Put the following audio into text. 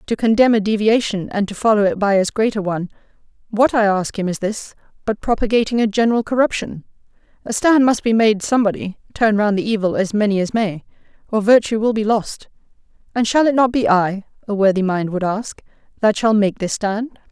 to condemn a deviation and to follow it by as greater one. What, I ask him, is this but propagating a general corruption? A stand must be made somebody, turn round the evil as many as may, or virtue will be lost. And shall it not be I, a worthy mind would ask, that shall make this stand?